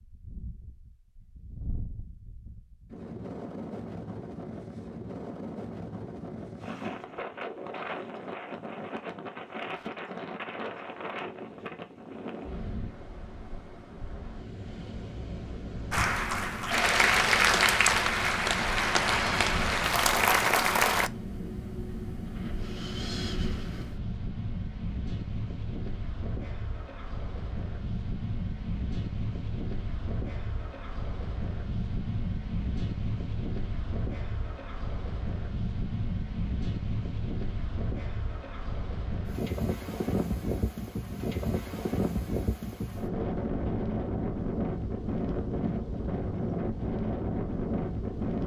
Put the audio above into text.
(no speech)